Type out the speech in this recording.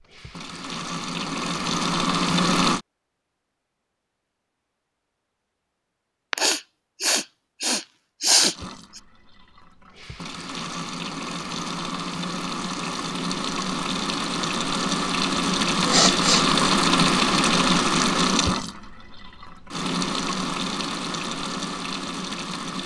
(no speech)